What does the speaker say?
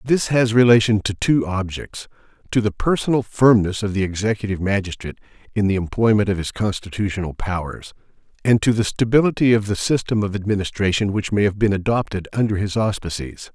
This has relation to two objects: to the personal firmness of the executive magistrate in the employment of his constitutional powers, and to the stability of the system of administration which may have been adopted under his auspices.